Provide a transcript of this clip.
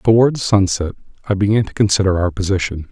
Towards sunset, I began to consider our position.